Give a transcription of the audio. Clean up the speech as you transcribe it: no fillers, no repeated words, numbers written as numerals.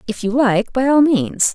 If you like, by all means.